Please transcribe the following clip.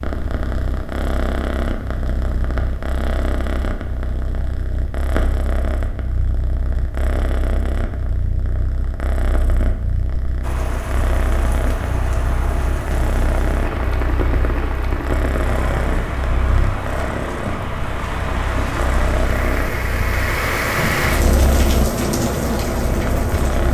(no speech)